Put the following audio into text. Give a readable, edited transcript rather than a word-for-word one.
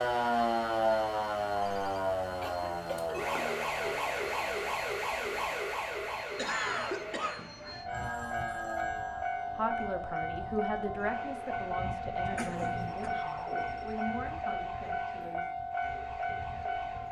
Popular Party, who had the directness that belongs to energetic conviction, were the more intelligent critics